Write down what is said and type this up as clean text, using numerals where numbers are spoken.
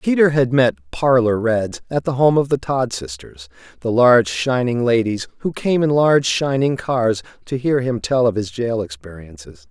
Peter had met parlor Reds at the home of the Todd sisters, the large, shining ladies who came in large, shining cars to hear him tell of his jail experiences.